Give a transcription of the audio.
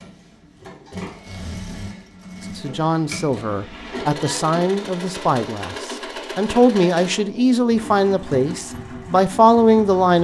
to John Silver at the sign of the Spyglass, and told me I should easily find the place by following the line